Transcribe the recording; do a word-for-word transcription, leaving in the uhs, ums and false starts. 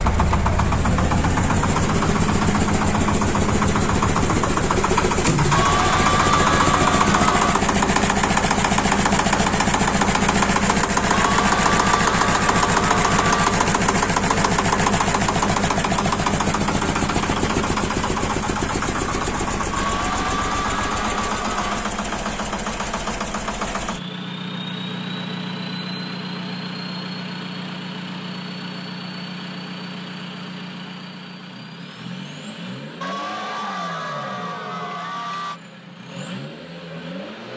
(no speech)